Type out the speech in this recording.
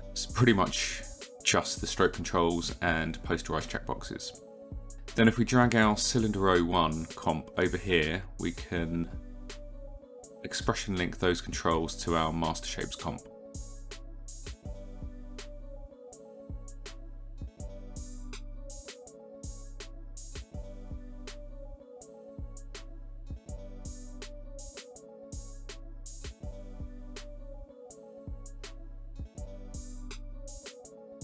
It's pretty much just the stroke controls and posterized checkboxes. Then if we drag our Cylinder 01 comp over here, we can expression link those controls to our Master Shapes comp.